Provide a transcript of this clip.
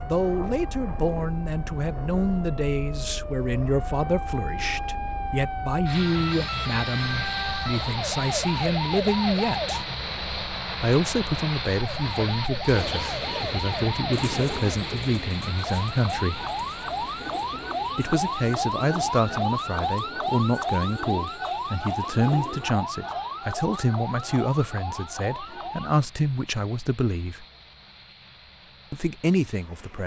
Though later born than to have known the days wherein your father flourished, yet by you, madam, methinks I see him living yet." I also put on the bed a few volumes of Goethe, because I thought it would be so pleasant to read him in his own country. It was a case of either starting on a Friday or not going at all, and he determined to chance it. I told him what my 2 other friends had said, and asked him which I was to believe. "Don't think anything of the